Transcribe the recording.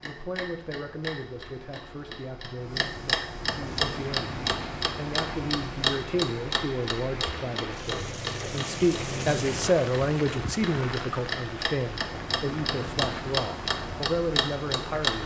The point at which they recommended was to attack first the Actigradians, then the Orcians, and after these the Ruritanians, who were the largest tribe of the state, and speak, as is said, a language exceedingly difficult to understand, or ether/raw, although it is never entirely